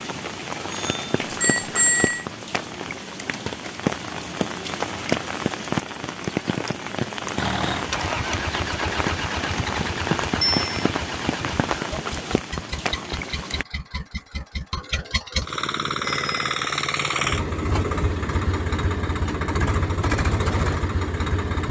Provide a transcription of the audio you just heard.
(no speech)